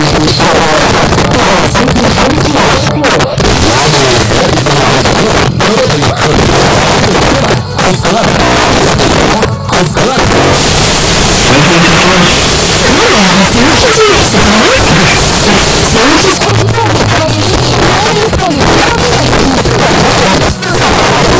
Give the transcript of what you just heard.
(no speech)